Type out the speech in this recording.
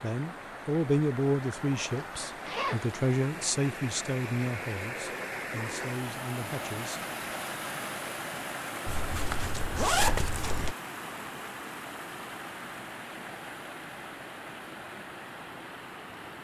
Then, all being aboard the 3 ships, with the treasure safely stowed in their holds, and slaves under hatches,